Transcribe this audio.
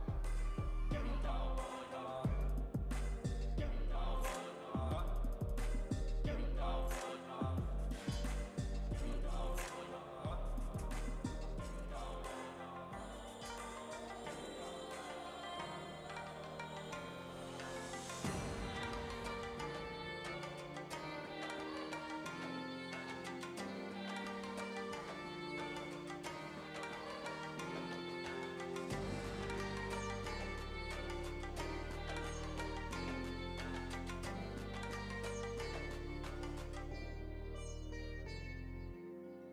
(no speech)